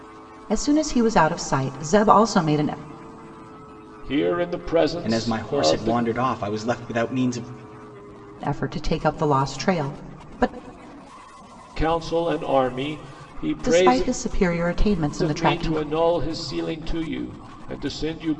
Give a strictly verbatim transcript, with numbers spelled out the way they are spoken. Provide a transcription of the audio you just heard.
As soon as he was out of sight, Zeb also made an... Here in the presence... And as my horse had wandered off, I was left without means of... effort to take up the lost trail. But... council and army, he prays... Despite his superior attainments in the tracking... to annul his sealing to you, and to send you